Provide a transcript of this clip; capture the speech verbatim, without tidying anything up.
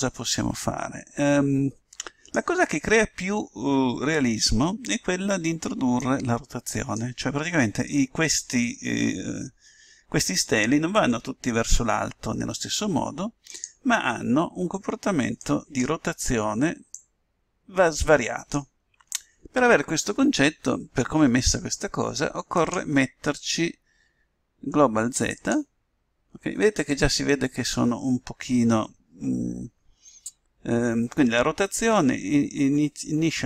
cosa possiamo fare? Um, la cosa che crea più uh, realismo è quella di introdurre la rotazione, cioè praticamente i, questi, eh, questi steli non vanno tutti verso l'alto nello stesso modo, ma hanno un comportamento di rotazione svariato. Per avere questo concetto, per come è messa questa cosa, occorre metterci global z. Okay? Vedete che già si vede che sono un pochino... Mh, ehm, quindi la rotazione inizia